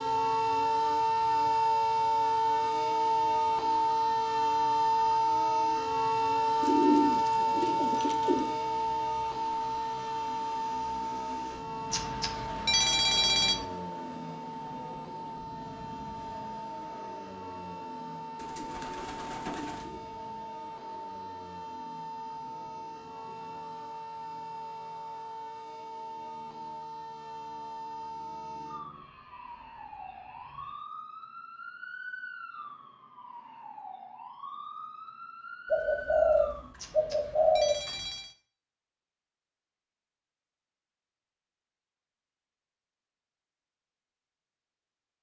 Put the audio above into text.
(no speech)